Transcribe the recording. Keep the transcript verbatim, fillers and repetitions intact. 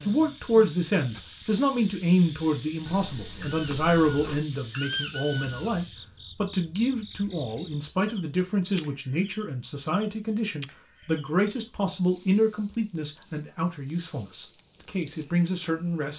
To work towards this end does not mean to aim towards the impossible and undesirable end of making all men alike, but to give to all, in spite of the differences which nature and society condition, the greatest possible inner completeness and outer usefulness. In this case it brings a certain rest